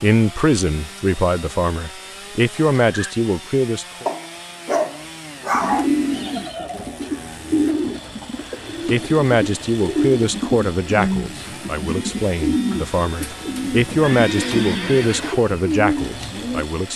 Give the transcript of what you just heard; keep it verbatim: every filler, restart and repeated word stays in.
"In prison," replied the farmer. "If your majesty will clear this court... If your majesty will clear this court of the jackals, I will explain." The farmer. "If your majesty will clear this court of the jackals, I will explain."